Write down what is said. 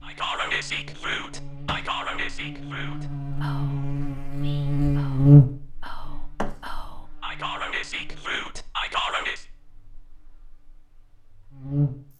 I gotta seek food. I gotta seek food. I gotta seek food. I gotta